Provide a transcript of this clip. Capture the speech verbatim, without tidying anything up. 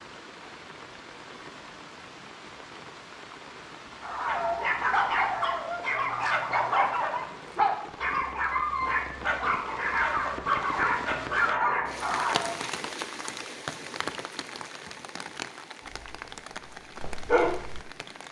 (no speech)